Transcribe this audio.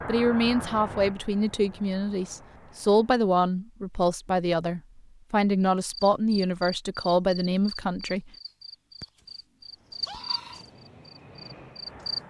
but he remains halfway between the two communities, sold by the one, repulsed by the other, finding not a spot in the universe to call by the name of country.